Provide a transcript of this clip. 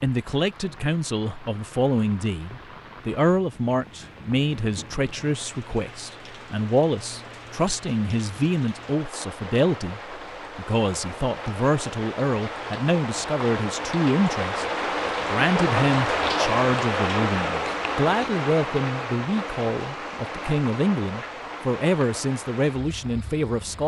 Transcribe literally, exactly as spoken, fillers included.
In the collected council of the following day, the Earl of March made his treacherous request, and Wallace, trusting his vehement oaths of fidelity, because he thought the versatile Earl had now discovered his true interest, granted him charge of the Lothians, gladly welcomed the recall of the King of England, for ever since the revolution in favour of Scotland